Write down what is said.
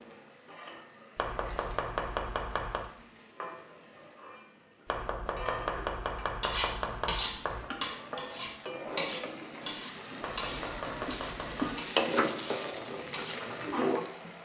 (no speech)